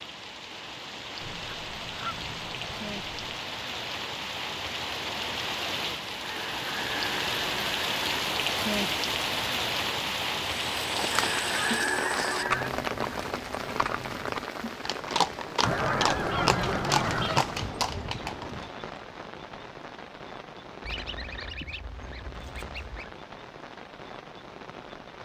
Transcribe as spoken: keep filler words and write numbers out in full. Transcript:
(no speech)